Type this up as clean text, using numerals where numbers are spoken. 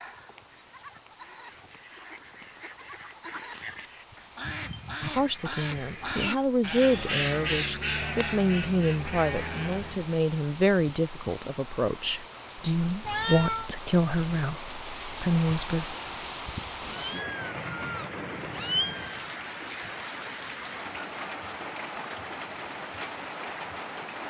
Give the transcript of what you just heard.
Harsh-looking man. He had a reserved air which, if maintained in private, must have made him very difficult of approach. "Do you want to kill her, Ralph?" Penny whispered.